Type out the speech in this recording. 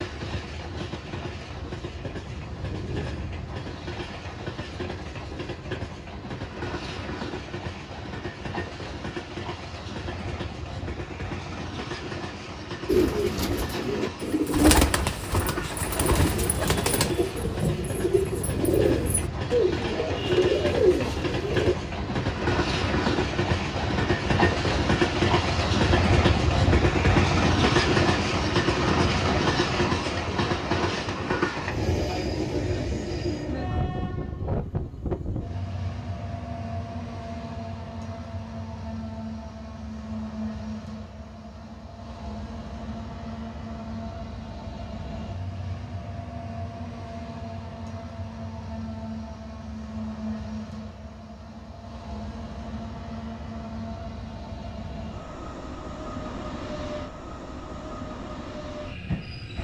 (no speech)